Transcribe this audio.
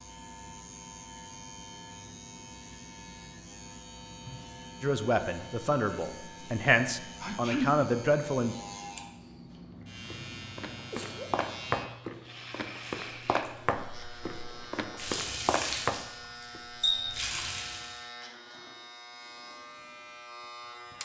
Hero's weapon, the Thunderbolt, and hence, on account of the dreadful